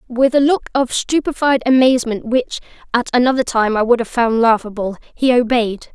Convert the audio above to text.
With a look of stupefied amazement which, at another time, I would have found laughable, he obeyed.